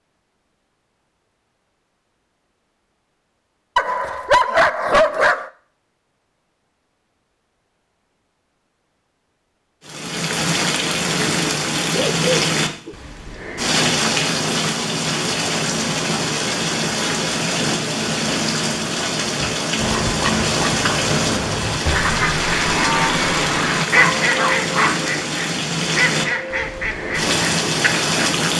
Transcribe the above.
(no speech)